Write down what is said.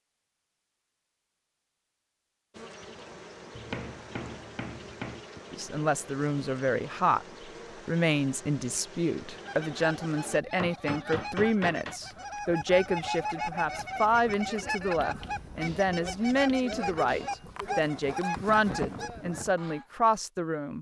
unless the rooms are very hot, remains in dispute. The gentleman said anything for 3 minutes, though Jacob shifted perhaps 5 inches to the left, and then as many to the right. Then Jacob grunted and suddenly crossed the room